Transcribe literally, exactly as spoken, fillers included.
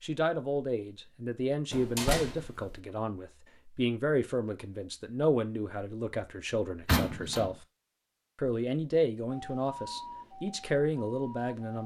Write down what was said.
She died of old age, and at the end she had been rather difficult to get on with, being very firmly convinced that no one knew how to look after children except herself. Early any day going to an office, each carrying a little bag and a number